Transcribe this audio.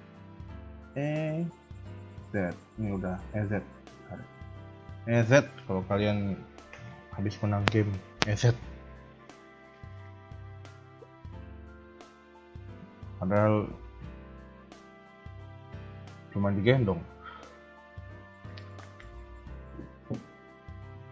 EZ. Ini udah EZ. EZ kalau kalian habis menang game EZ. Padahal cuma digendong.